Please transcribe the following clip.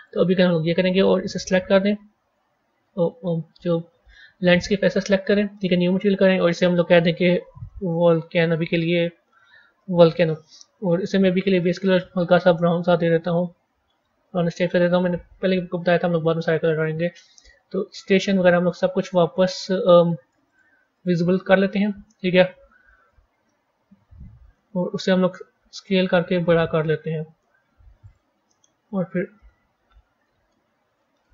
तो अभी हम लोग ये करेंगे और इसे सिलेक्ट कर दें, जो लैंडस्केप ऐसा सिलेक्ट करें, ठीक है, न्यू मटेरियल करें और इसे हम लोग कह दें कि वोल्केनो अभी के लिए वोल्केनो, और इसे मैं अभी के लिए बेस कलर हल्का सा ब्राउन सा दे देता हूँ, ब्राउन स्टेप से देता हूँ। मैंने पहले आपको बताया था हम लोग बाद में सारे कलर डालेंगे। तो स्टेशन वगैरह हम लोग सब कुछ वापस विजिबल कर लेते हैं, ठीक है, और उसे हम लोग स्केल करके बड़ा कर लेते हैं और फिर